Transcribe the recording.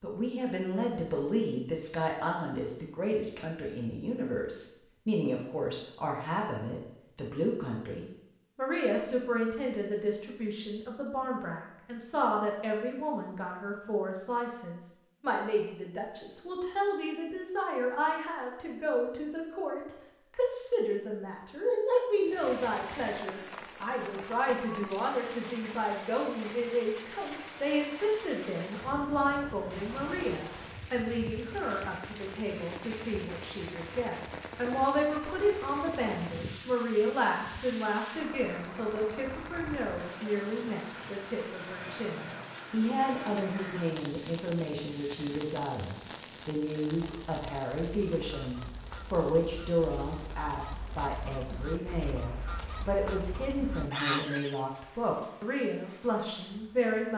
"But we have been led to believe that Sky Island is the greatest country in the universe, meaning, of course, our half of it, the Blue Country." Maria superintended the distribution of the barmbrack, and saw that every woman got her 4 slices. "My lady the Duchess will tell thee the desire I have to go to the court. Consider the matter, and let me know thy pleasure. I will try to do honor to thee by going in a coat." They insisted then on blindfolding Maria, and leading her up to the table to see what she would get. And while they were putting on the bandage, Maria laughed and laughed again till the tip of her nose nearly met the tip of her chin. He had under his hand the information which he desired, the news of Harry Feversham, for which Durrance asked by every mail, but it was hidden from him in a locked book. Maria, blushing very much,